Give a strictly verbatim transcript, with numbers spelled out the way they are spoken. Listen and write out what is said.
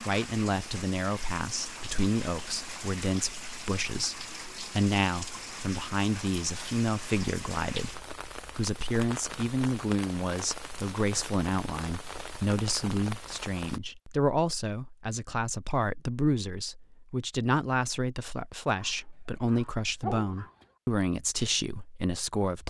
Right and left of the narrow pass between the oaks were dense bushes, and now, from behind these a female figure glided, whose appearance, even in the gloom, was, though graceful in outline, noticeably strange. There were also, as a class apart, the bruisers, which did not lacerate the fle- flesh, but only crushed the bone, skewering its tissue in a score of